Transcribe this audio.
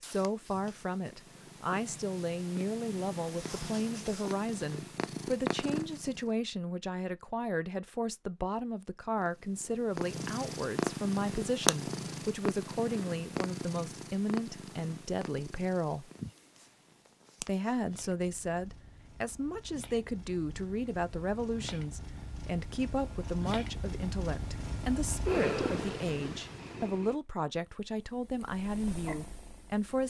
So far from it, I still lay nearly level with the plane of the horizon, for the change of situation which I had acquired had forced the bottom of the car considerably outwards from my position, which was accordingly one of the most imminent and deadly peril. They had, so they said, as much as they could do to read about the revolutions and keep up with the march of intellect and the spirit of the age, of a little project which I told them I had in view, and for a